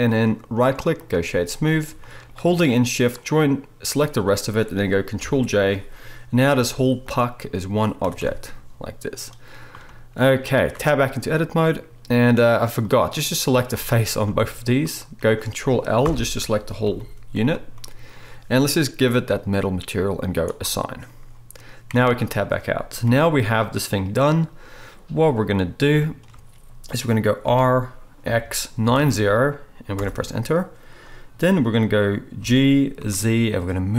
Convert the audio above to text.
and then right click, go shade smooth, holding in shift, select the rest of it, and then go Control J. Now this whole puck is one object like this. Okay, tab back into edit mode, and I forgot, just to select a face on both of these, go Control L just to select the whole unit. And let's just give it that metal material and go assign. Now we can tab back out. So now we have this thing done. What we're gonna do is we're gonna go RX90 and we're gonna press enter. Then we're gonna go G, Z, and we're gonna move